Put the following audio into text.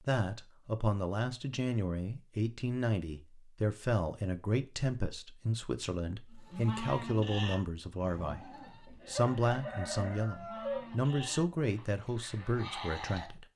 that, upon the last of January, 1890, there fell in a great tempest in Switzerland incalculable numbers of larvae, some black and some yellow, numbers so great that hosts of birds were attracted.